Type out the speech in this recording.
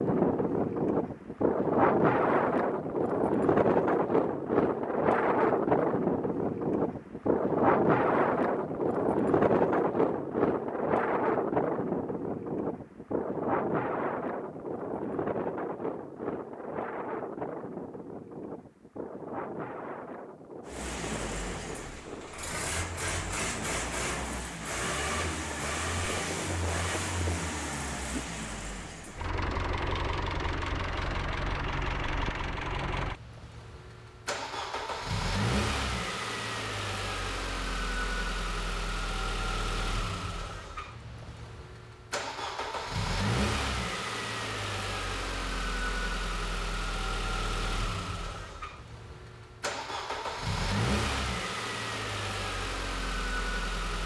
(no speech)